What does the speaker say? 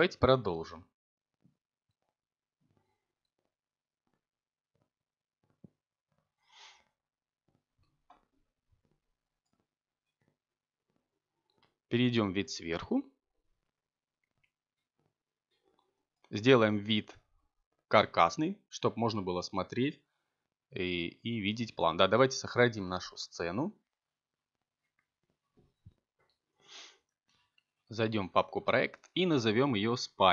Давайте продолжим. Перейдем в вид сверху. Сделаем вид каркасный, чтобы можно было смотреть и видеть план. Да, давайте сохраним нашу сцену. Зайдем в папку проект и назовем ее Spy.